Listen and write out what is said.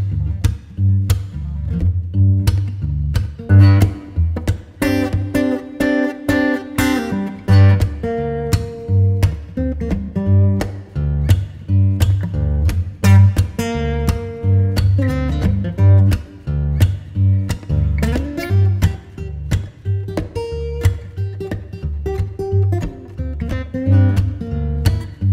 (no speech)